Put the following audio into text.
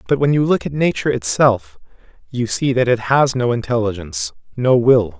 But when you look at nature itself, you see that it has no intelligence, no will.